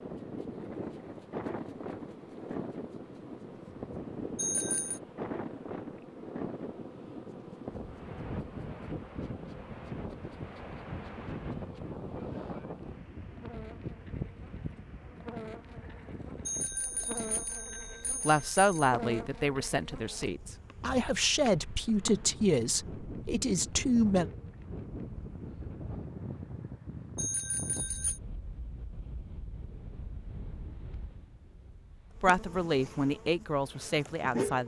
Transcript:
Laughed so loudly that they were sent to their seats. I have shed pewter tears. It is too many. Breath of relief when the 8 girls were safely outside